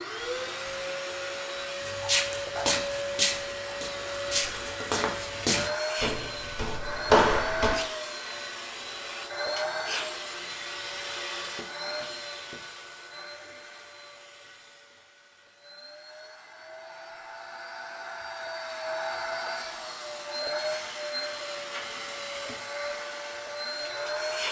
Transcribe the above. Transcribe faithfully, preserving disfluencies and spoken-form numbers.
(no speech)